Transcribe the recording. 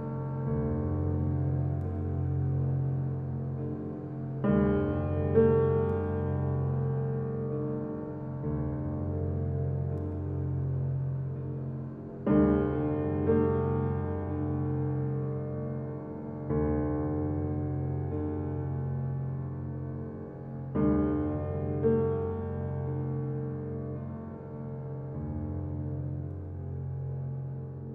(no speech)